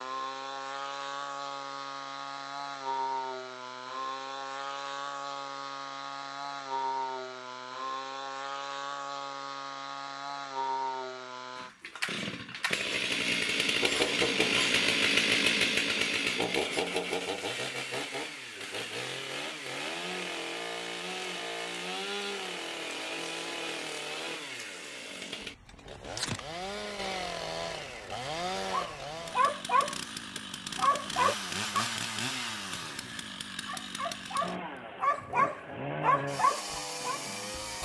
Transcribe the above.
(no speech)